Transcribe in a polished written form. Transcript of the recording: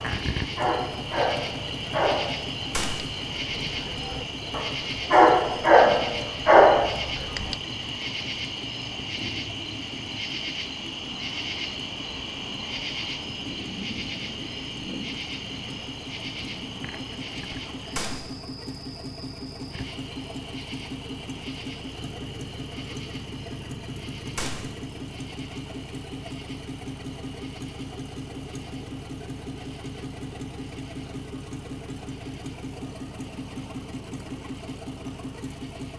(no speech)